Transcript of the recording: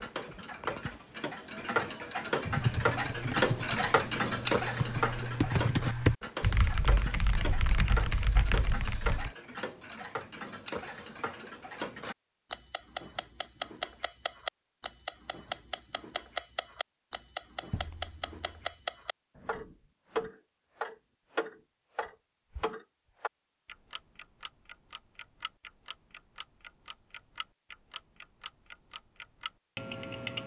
(no speech)